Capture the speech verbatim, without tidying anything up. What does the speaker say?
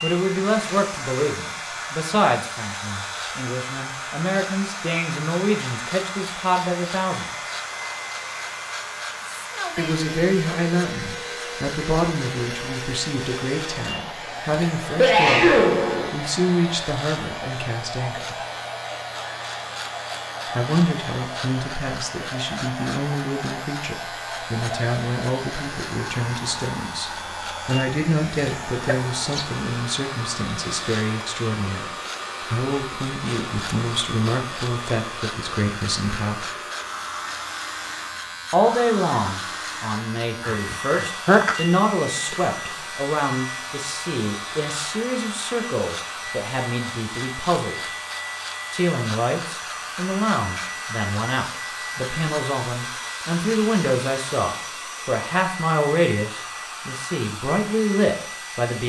But it would be less work to believe it. Besides, Frenchmen, Englishmen, Americans, Danes, and Norwegians catch this cod by the thousands. It was a very high mountain, at the bottom of which we perceived a great town. Having a fresh day, we soon reached the harbor and cast anchor. I wondered how it came to pass that he should be the only living creature in a town where all the people were turned to stones, and I did not doubt that there was something in the circumstances very extraordinary. I will acquaint you with the most remarkable effect of his greatness and power. All day long, on May thirty-first, the Nautilus swept around the sea in a series of circles that had me deeply puzzled. Ceiling lights in the lounge then went out, the panels opened, and through the windows I saw, for a half-mile radius, the sea brightly lit by the